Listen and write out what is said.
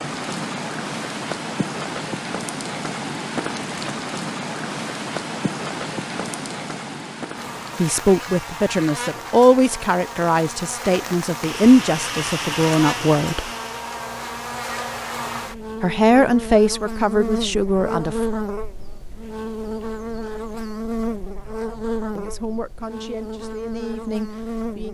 He spoke with the bitterness that always characterised his statements of the injustice of the grown-up world. Her hair and face were covered with sugar and his homework conscientiously in the evening,